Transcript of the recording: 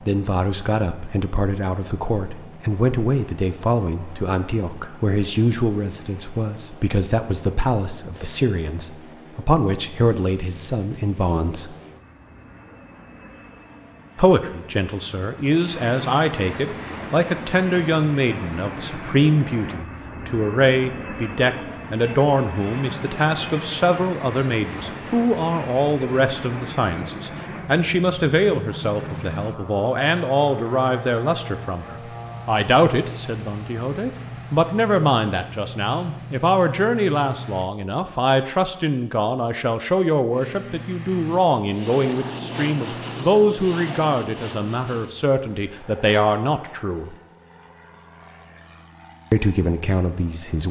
Then Varus got up and departed out of the court, and went away the day following to Antioch, where his usual residence was, because that was the palace of the Syrians, upon which Herod laid his son in bonds. Poetry, gentle sir, is, as I take it, like a tender young maiden of supreme beauty, to array, bedeck, and adorn whom is the task of several other maidens, who are all the rest of the sciences, and she must avail herself of the help of all, and all derive their lustre from her. I doubt it, said Don Quixote, but never mind that just now. If our journey lasts long enough, I trust in God I shall show your worship that you do wrong in going with the stream of those who regard it as a matter of certainty that they are not true. To give an account of these his